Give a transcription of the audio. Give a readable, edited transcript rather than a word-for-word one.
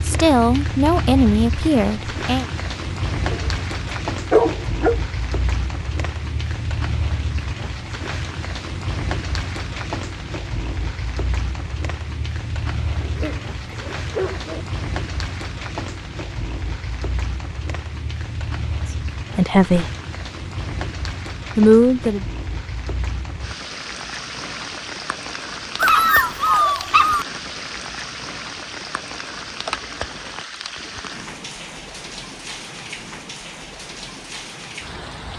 Still, no enemy appeared. And heavy. The mood that had